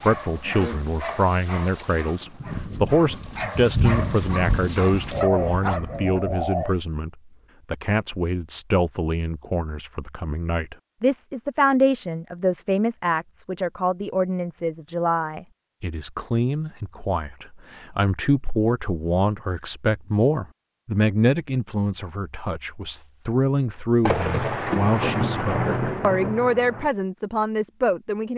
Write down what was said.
Fretful children were crying in their cradles. The horse destined for the knacker dozed forlorn in the field of his imprisonment. The cats waited stealthily in corners for the coming night. This is the foundation of those famous acts which are called the ordinances of July. It is clean and quiet. I am too poor to want or expect more. The magnetic influence of her touch was thrilling through him while she spoke. Or ignore their presence upon this boat, then we can